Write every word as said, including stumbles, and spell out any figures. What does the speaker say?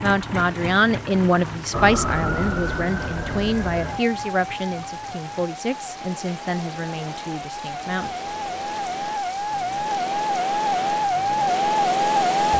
Mount Madrian in one of the Spice Islands was rent in twain by a fierce eruption in sixteen forty-six, and since then has remained two distinct mountains.